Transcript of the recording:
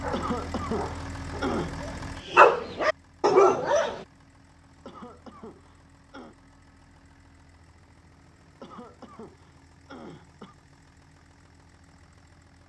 (no speech)